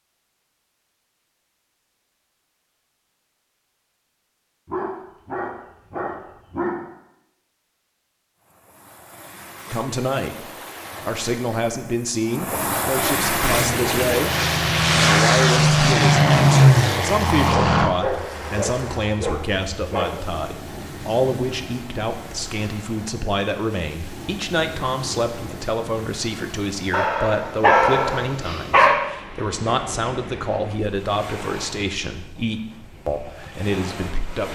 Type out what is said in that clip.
Come tonight. Our signal hasn't been seen. No ships have passed this way. Our wireless field is answered. Some fish were caught, and some clams were cast up by the tide, all of which eked out the scanty food supply that remained. Each night Tom slept with the telephone receiver to his ear, but though it clicked many times, there was not sound of the call he had adopted for his station, and it has been picked up